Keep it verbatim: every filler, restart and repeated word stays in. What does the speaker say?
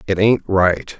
It ain't right.